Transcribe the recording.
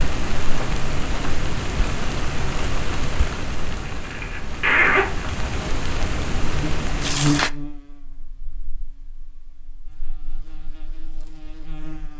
(no speech)